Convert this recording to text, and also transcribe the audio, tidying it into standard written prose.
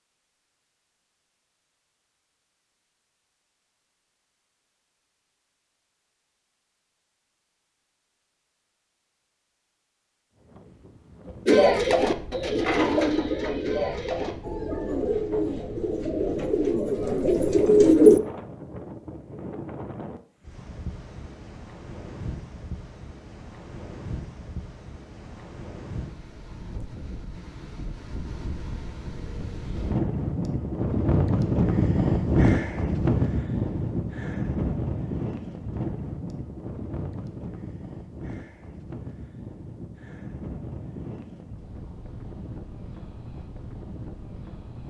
(no speech)